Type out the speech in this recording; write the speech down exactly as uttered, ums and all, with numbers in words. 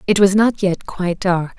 It was not yet quite dark,